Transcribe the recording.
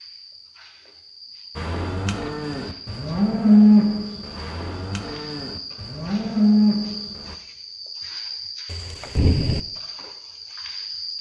(no speech)